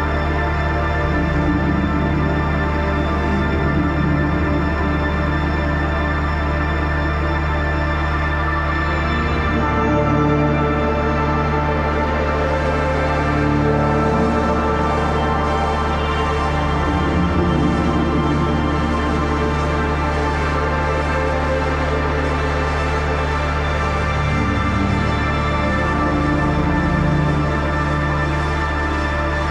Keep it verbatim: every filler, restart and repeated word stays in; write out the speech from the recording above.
(no speech)